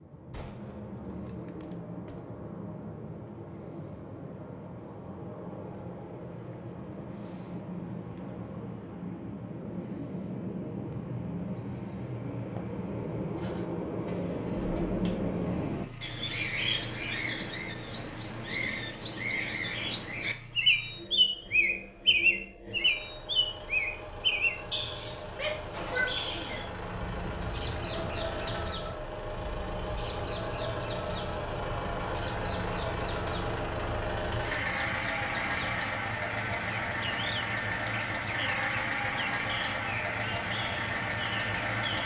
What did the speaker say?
(no speech)